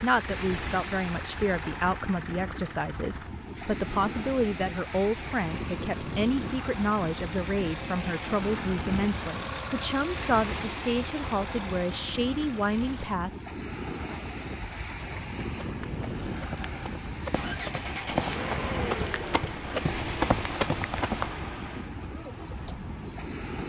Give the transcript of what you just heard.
Not that Ruth felt very much fear of the outcome of the exercises, but the possibility that her old friend had kept any secret knowledge of the raid from her troubled Ruth immensely. The chums saw that the stage had halted where a shady, winding path